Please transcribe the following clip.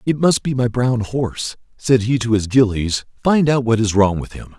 "It must be my brown horse," said he to his gillies. "Find out what is wrong with him."